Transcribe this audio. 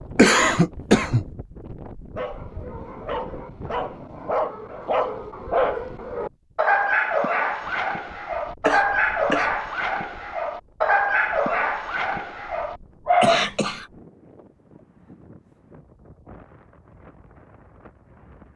(no speech)